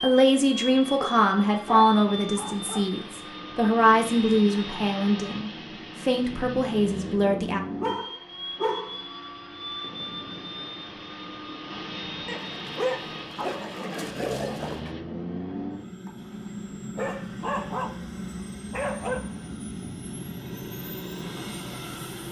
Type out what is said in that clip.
A lazy, dreamful calm had fallen over the distant seas. The horizon blues were pale and dim. Faint purple hazes blurred the atmosphere.